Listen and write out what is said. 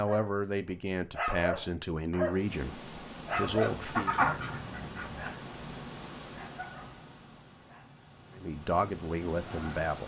However, they began to pass into a new region, his old field. And he doggedly let them babble.